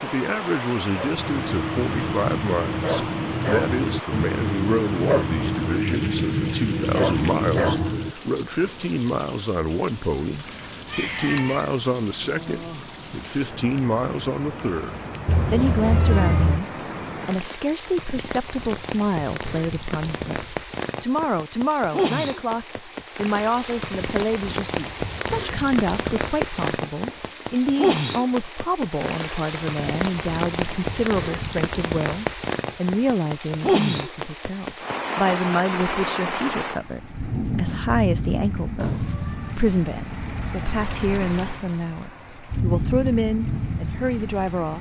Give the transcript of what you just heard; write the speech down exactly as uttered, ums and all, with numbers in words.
The average was a distance of forty-five miles. That is, the man who rode one of these divisions of two thousand miles rode fifteen miles on one pony, fifteen miles on the second, and fifteen miles on the third. Then he glanced around him, and a scarcely perceptible smile played upon his lips. Tomorrow, tomorrow, nine o'clock, in my office in the Palais de Justice. Such conduct was quite possible, indeed almost probable on the part of a man endowed with considerable strength of will, and realizing the imminence of his peril. By the mud with which your feet are covered, as high as the ankle bone, a prison van will pass here in less than an hour. We will throw them in and hurry the driver off.